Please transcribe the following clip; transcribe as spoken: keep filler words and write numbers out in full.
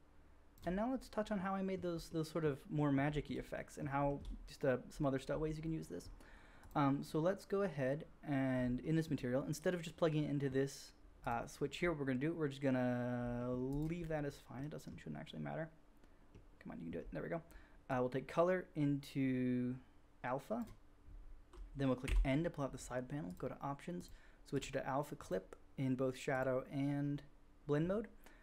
And now let's touch on how I made those those sort of more magic-y effects and how just uh, some other stuff ways you can use this. Um, so let's go ahead and in this material, instead of just plugging it into this uh, switch here, what we're going to do, we're just going to leave that as fine. It doesn't shouldn't actually matter. Come on, you can do it. There we go. Uh, we'll take color into alpha. Then we'll click N to pull out the side panel. Go to options, switch it to alpha clip in both shadow and blend mode.